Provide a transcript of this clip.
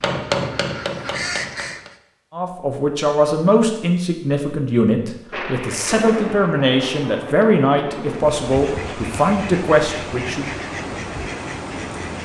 half of which I was a most insignificant unit, with the settled determination that very night, if possible, to find the quest which should